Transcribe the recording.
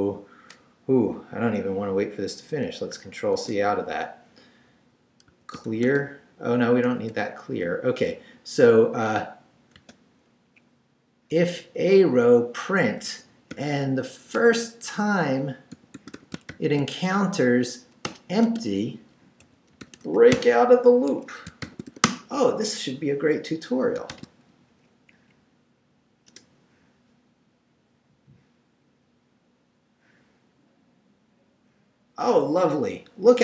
Ooh, I don't even want to wait for this to finish. Let's Control-C out of that. Clear. Oh no, we don't need that clear. Okay, so if a row print, and the first time it encounters empty, break out of the loop. Oh, this should be a great tutorial. Oh, lovely. Look